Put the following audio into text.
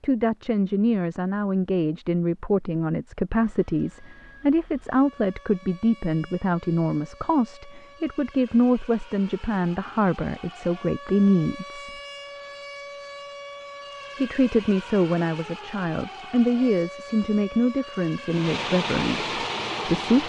2 Dutch engineers are now engaged in reporting on its capacities, and if its outlet could be deepened without enormous cost, it would give northwestern Japan the harbor it so greatly needs. He treated me so when I was a child, and the years seemed to make no difference in his reverence. The suit